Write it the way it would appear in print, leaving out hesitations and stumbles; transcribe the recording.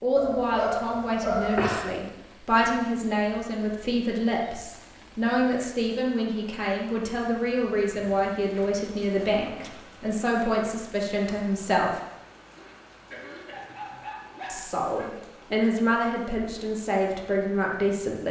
All the while Tom waited nervously, biting his nails and with fevered lips, knowing that Stephen, when he came, would tell the real reason why he had loitered near the bank, and so point suspicion to himself. So, and his mother had pinched and saved to bring him up decently.